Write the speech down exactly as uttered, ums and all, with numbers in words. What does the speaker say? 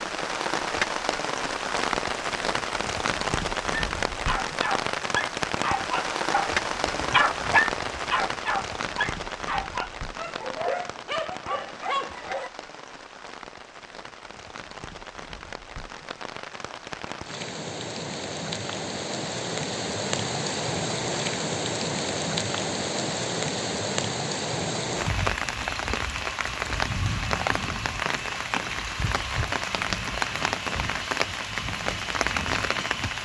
(no speech)